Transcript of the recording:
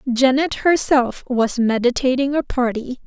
Janet herself was meditating a party